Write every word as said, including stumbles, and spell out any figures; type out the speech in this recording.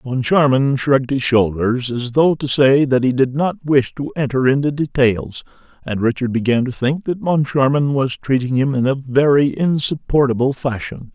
Moncharmin shrugged his shoulders as though to say that he did not wish to enter into details, and Richard began to think that Moncharmin was treating him in a very insupportable fashion.